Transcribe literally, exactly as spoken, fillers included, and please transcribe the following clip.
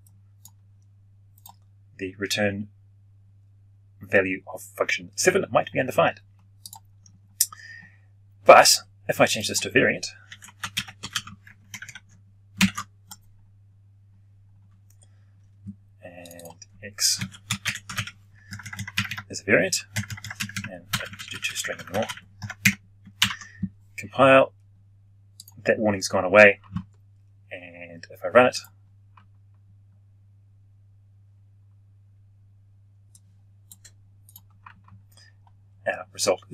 the return value of function seven might be undefined. But if I change this to variant, and x is a variant, and I need to do two string anymore, compile, that warning's gone away, and if I run it, our result